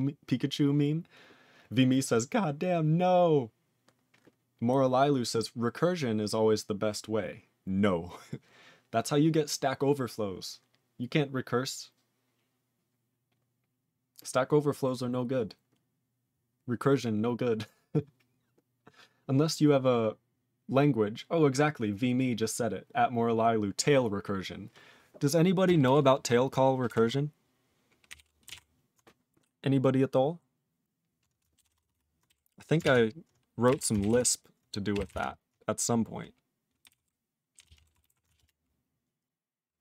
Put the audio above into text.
Pikachu meme. Vimy says, God damn, no. Moralilu says, recursion is always the best way. No. That's how you get stack overflows. You can't recurse. Stack overflows are no good. Recursion, no good. Unless you have a language. Oh, exactly. Vimy just said it. At Moralilu, tail recursion. Does anybody know about tail call recursion? Anybody at all? I think I wrote some Lisp to do with that at some point.